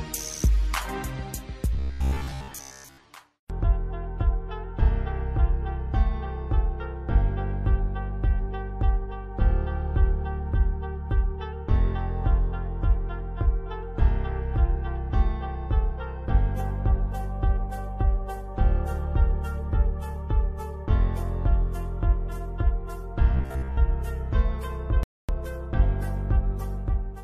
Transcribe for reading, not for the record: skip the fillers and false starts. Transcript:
(no speech)